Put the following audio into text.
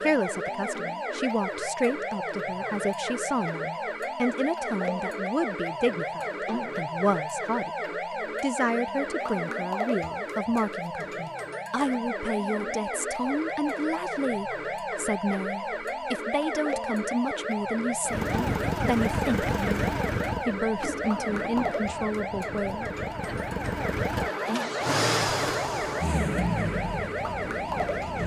Fearless of the customer, she walked straight up to her as if she saw none, and in a tone that would be dignified and was haughty, desired her to bring her a reel of marking cotton. "I will pay your debts, Tom, and gladly," said Mary. "If they don't come to much more than you say, then think of me." He burst into an incontrollable wail.